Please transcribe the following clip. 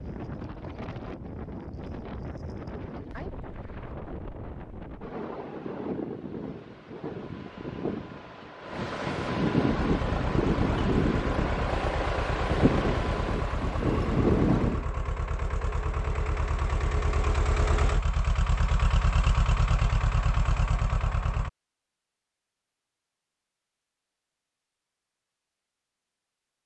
(no speech)